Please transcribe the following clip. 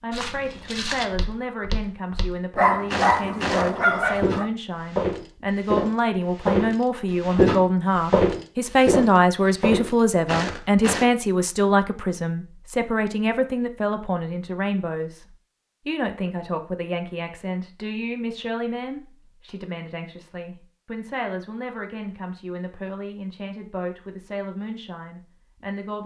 I am afraid the twin sailors will never again come to you in the pearly enchanted boat with the sail of moonshine, and the golden lady will play no more for you on her golden harp. His face and eyes were as beautiful as ever, and his fancy was still like a prism, separating everything that fell upon it into rainbows. You don't think I talk with a Yankee accent, do you, Miss Shirley, ma'am? She demanded anxiously. Twin sailors will never again come to you in the pearly enchanted boat with the sail of moonshine, and the golden